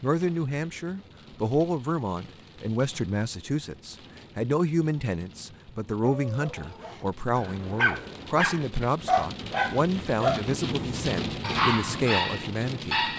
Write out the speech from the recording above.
Northern New Hampshire, the whole of Vermont, and western Massachusetts had no human tenants but the roving hunter or prowling warrior. Crossing the Penobscot, one found a visible descent in the scale of humanity.